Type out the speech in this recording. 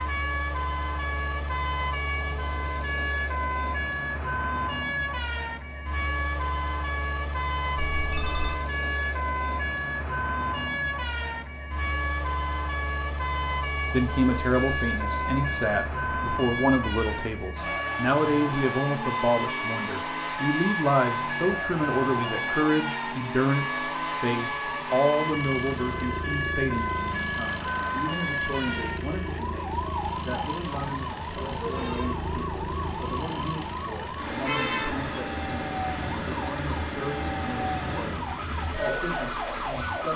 Then came a terrible faintness, and he sat before one of the little tables. Nowadays we have almost abolished wonder. We lead lives so trim and orderly that courage, endurance, faith, all the noble virtues seem fading beneath the sun. Even as historians age, one addition remains: that little line of well-known people, of the one Venus bore, among them the sons of Athene, this line of purity and innocent heart. All think and study